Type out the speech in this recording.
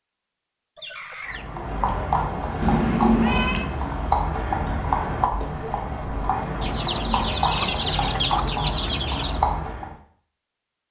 (no speech)